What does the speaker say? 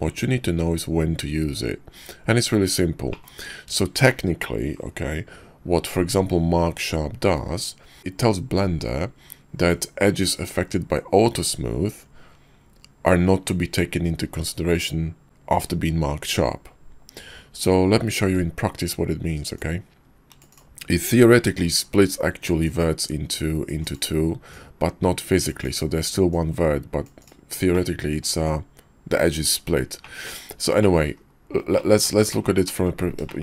What you need to know is when to use it. And it's really simple. So technically, okay, what, for example, Mark Sharp does, it tells Blender that edges affected by auto smooth are not to be taken into consideration after being marked sharp. So let me show you in practice what it means, okay? It theoretically splits actually verts into two, but not physically. So there's still one vert, but theoretically it's the edge is split. So anyway, let's look at it from a